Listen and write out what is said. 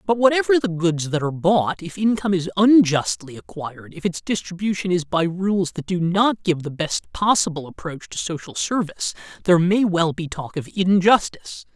But whatever the goods that are bought, if income is unjustly acquired, if its distribution is by rules that do not give the best possible approach to social service, there may well be talk of injustice.